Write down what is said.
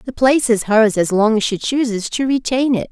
The place is hers as long as she chooses to retain it.